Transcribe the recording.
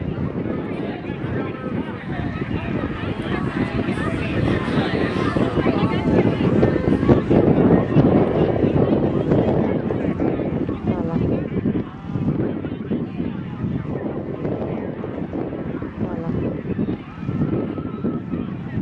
(no speech)